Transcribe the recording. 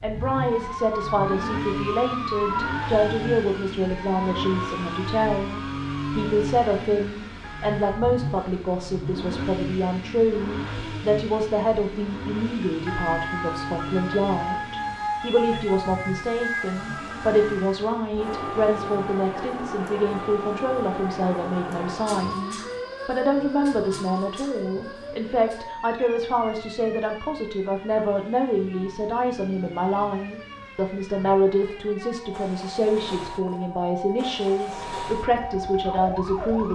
Emprise, satisfied and secretly elated, turned to hear what Mr. Alexander Jason had to tell. People said of him, and like most public gossip this was probably untrue, that he was the head of the illegal department of Scotland Yard. He believed he was not mistaken, but if he was right, Ransford the next instant regained full control of himself and made no sign. But I don't remember this man at all. In fact, I'd go as far as to say that I'm positive I've never knowingly set eyes on him in my life. Of Mr. Meredith to insist upon his associates calling him by his initials, a practice which I'd disapprove